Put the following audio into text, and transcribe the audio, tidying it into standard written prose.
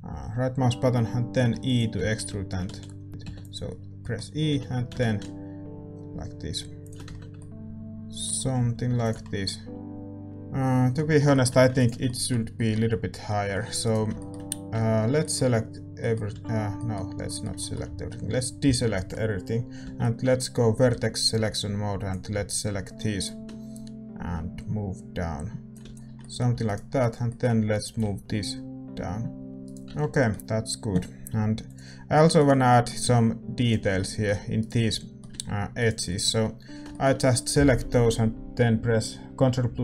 right mouse button and then E to extrude, and so press E and then like this, something like this. To be honest, I think it should be a little bit higher, so let's select everything. No, let's not select everything, let's deselect everything, and let's go vertex selection mode, and let's select these and move down, something like that, and then let's move this down. Okay, that's good. And I also want to add some details here in these edges, so I just select those and then press Ctrl+